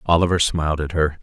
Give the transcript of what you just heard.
Oliver smiled at her.